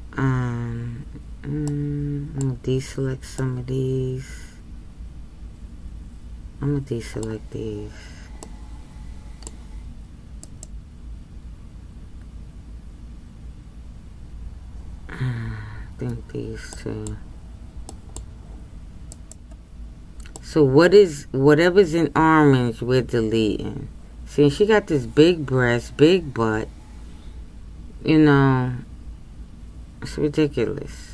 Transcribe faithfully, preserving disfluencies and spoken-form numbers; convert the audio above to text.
Um, mm, I'm gonna deselect some of these. I'm gonna deselect these. I think these two. So what is, whatever's in orange, we're deleting. See, she got this big breast, big butt. You know, it's ridiculous.